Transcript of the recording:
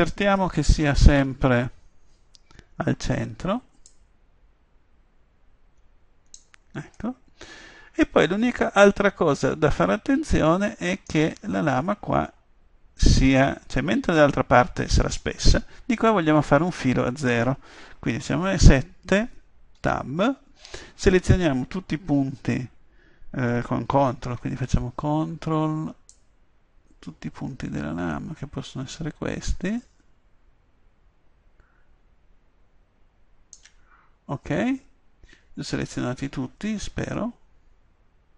Cerchiamo che sia sempre al centro. Ecco. E poi l'unica altra cosa da fare attenzione è che la lama qua sia, cioè mentre dall'altra parte sarà spessa, di qua vogliamo fare un filo a 0. Quindi siamo nelle 7, tab, selezioniamo tutti i punti con CTRL, quindi facciamo CTRL, tutti i punti della lama che possono essere questi. Ok, li ho selezionati tutti, spero.